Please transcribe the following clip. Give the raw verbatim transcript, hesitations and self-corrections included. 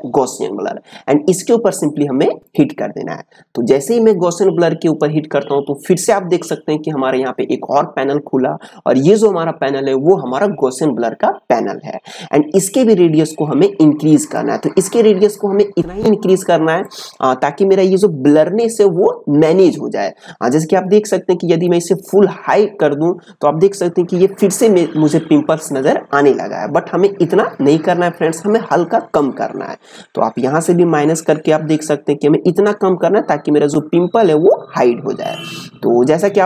Gaussian blur, and इसके ऊपर simply हमें हिट कर देना है। तो जैसे ही मैं गॉसियन ब्लर के ऊपर हिट करता हूं तो फिर से आप देख सकते हैं कि हमारे यहाँ पे एक और पैनल खुला, और ये जो हमारा पैनल है वो हमारा गॉसियन ब्लर का पैनल है, एंड इसके भी रेडियस को हमें इंक्रीज करना है। तो इसके रेडियस को हमें इतना ही इंक्रीज करना है आ, ताकि मेरा ये जो ब्लरनेस है वो मैनेज हो जाए। आ, जैसे कि आप देख सकते हैं कि यदि मैं इसे फुल हाई कर दूं तो आप देख सकते हैं कि ये फिर से मुझे पिंपल्स नजर आने लगा है, बट हमें इतना नहीं करना है फ्रेंड्स, हमें हल्का कम करना है। तो आप यहां से भी माइनस करके आप देख सकते हैं कि हमें इतना कम करना है ताकि मेरा जो पिंपल है वो हाइड हो जाए। तो जैसा कि